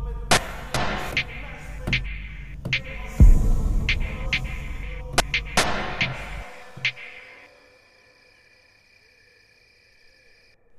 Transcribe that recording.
(no speech)